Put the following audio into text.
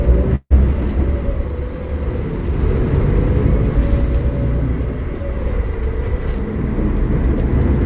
(no speech)